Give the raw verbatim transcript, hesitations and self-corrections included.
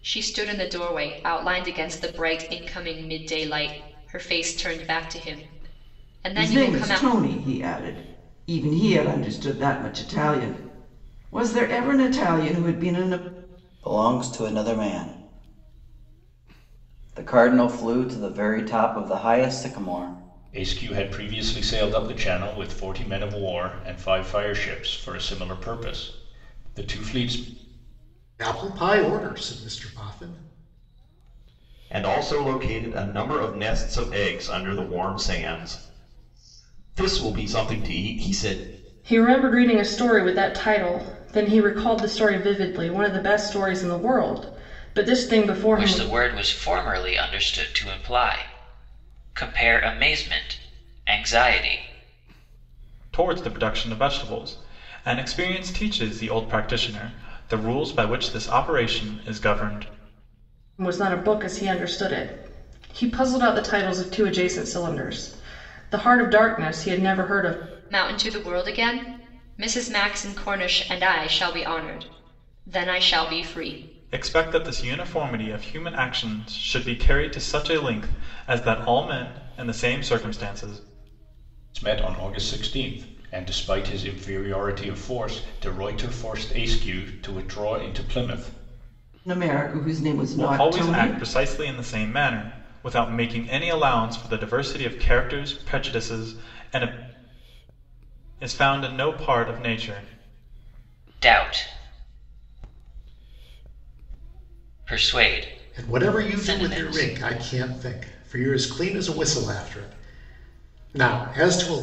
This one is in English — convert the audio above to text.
She stood in the doorway, outlined against the bright incoming midday light, her face turned back to him. And then His you name will come is out. Tony, he added. Even he had understood that much Italian. Was there ever an Italian who had been in a... Belongs to another man. The Cardinal flew to the very top of the highest sycamore. Ace Q had previously sailed up the channel with forty men of war and five fire ships for a similar purpose. The two fleets... Apple pie order, said Mister Boffin. And also located a number of nests of eggs under the warm sands. This will be something to eat, he said. He remembered reading a story with that title. Then he recalled the story vividly, one of the best stories in the world. But this thing before him... Which the word was formerly understood to imply. Compare amazement, anxiety. Towards the production of vegetables. And experience teaches the old practitioner the rules by which this operation is governed. It was not a book as he understood it. He puzzled out the titles of two adjacent cylinders. The Heart of Darkness he had never heard of. Out into the world again? Missus Maxon Cornish and I shall be honored. Then I shall be free. Expect that this uniformity of human actions should be carried to such a length as that all men, in the same circumstances, met on August sixteenth, and despite his inferiority of force, de Ruyter forced Ayscue to withdraw into Plymouth. In America, whose name was not always Tony. Act precisely in the same manner, without making any allowance for the diversity of characters, prejudices, and a is found in no part of nature. Doubt. Persuade. And whatever you Synonyms. do with your ink, I can't think, for you're as clean as a whistle after it. Now, as to a